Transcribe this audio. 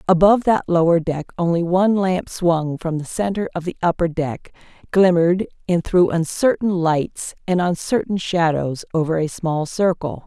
Above that lower deck, only one lamp swung from the center of the upper deck, glimmered in through uncertain lights and uncertain shadows over a small circle.